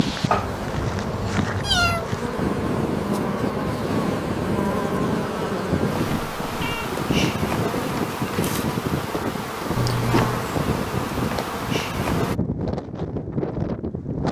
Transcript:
(no speech)